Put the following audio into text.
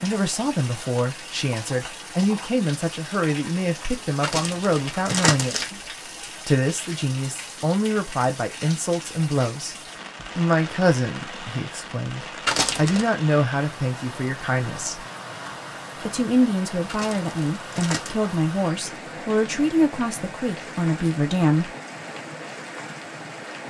"I never saw them before," she answered, "and you came in such a hurry that you may have picked them up on the road without knowing it." To this the genius only replied by insults and blows. "My cousin," he explained, "I do not know how to thank you for your kindness." The 2 Indians who had fired at me and had killed my horse were retreating across the creek on a beaver dam.